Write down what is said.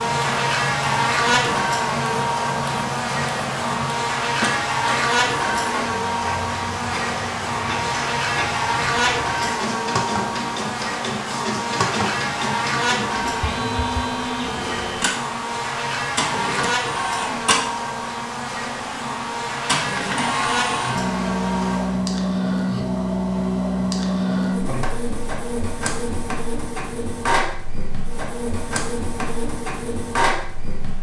(no speech)